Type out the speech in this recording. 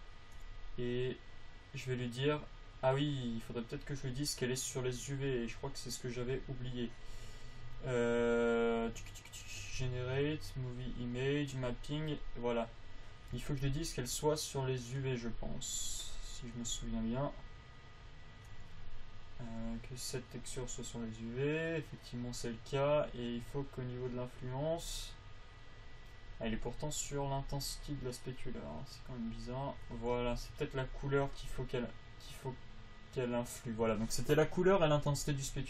Et je vais lui dire... Ah oui, il faudrait peut-être que je lui dise qu'elle est sur les UV. Et je crois que c'est ce que j'avais oublié. Generate, movie image, mapping. Voilà. Il faut que je lui dise qu'elle soit sur les UV, je pense. Si je me souviens bien. Que cette texture soit sur les UV. Effectivement, c'est le cas. Et il faut qu'au niveau de l'influence... Elle est pourtant sur l'intensité de la spéculaire. C'est quand même bizarre. Voilà, c'est peut-être la couleur qu'il faut qu'elle influe. Voilà, donc c'était la couleur et l'intensité du spéculaire.